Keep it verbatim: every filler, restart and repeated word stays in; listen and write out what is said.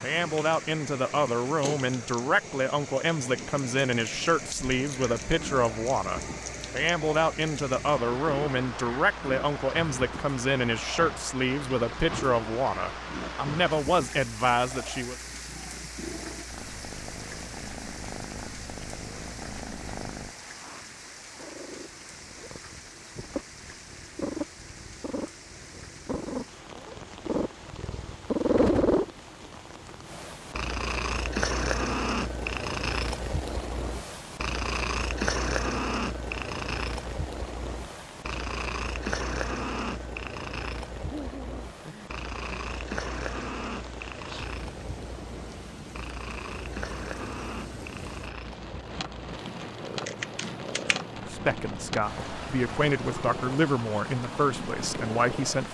ambled out into the other room, and directly Uncle Emslick comes in in his shirt sleeves with a pitcher of water. Ambled out into the other room, and directly Uncle Emslick comes in in his shirt sleeves with a pitcher of water. I never was advised that she was... Speck in the sky. Be acquainted with Doctor Livermore in the first place, and why he sent